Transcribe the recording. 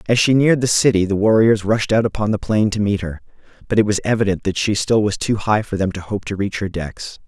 As she neared the city, the warriors rushed out upon the plain to meet her, but it was evident that she still was too high for them to hope to reach her decks.